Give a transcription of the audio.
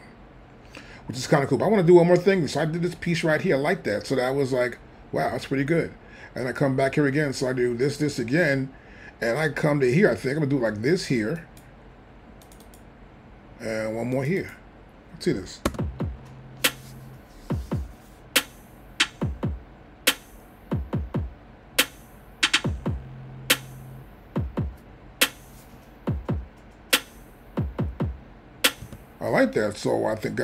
which is kind of cool. But I want to do one more thing. So I did this piece right here. I like that. So that was like, wow, that's pretty good. And I come back here again. So I do this again. And I come to here. I think I'm going to do like this here. And one more here. Let's see this. I like that. So I think